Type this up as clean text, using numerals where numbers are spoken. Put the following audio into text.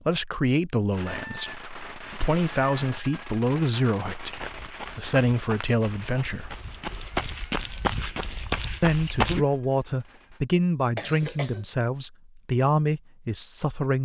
Let us create the lowlands, 20,000 feet below the zero height, the setting for a tale of adventure. Then, to draw water, begin by drinking themselves. The army is suffering